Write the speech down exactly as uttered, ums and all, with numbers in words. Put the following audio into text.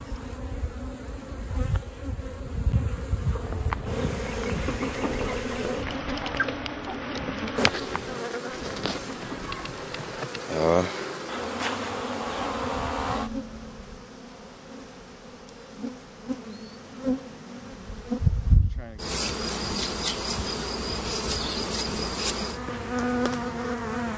Ja.